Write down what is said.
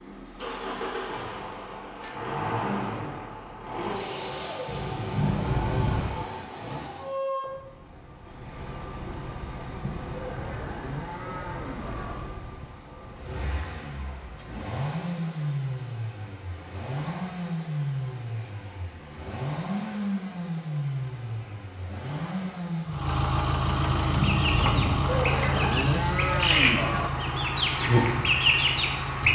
(no speech)